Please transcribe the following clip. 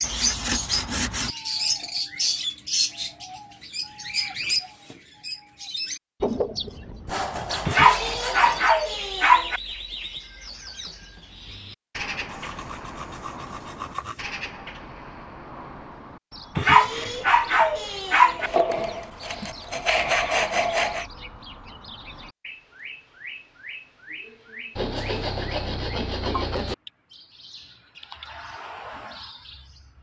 (no speech)